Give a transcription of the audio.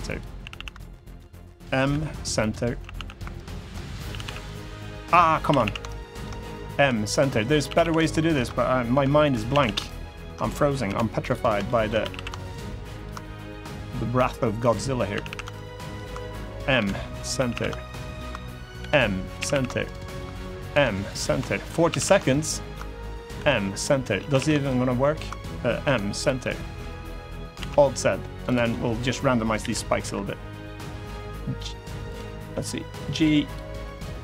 So M center. Ah, come on. M center. There's better ways to do this, but my mind is blank. I'm frozen. I'm petrified by the wrath of Godzilla here. M center. M center. M center. 40 seconds. M center. Does it even gonna work? M center. Alt Z, and then we'll just randomize these spikes a little bit. Let's see. G.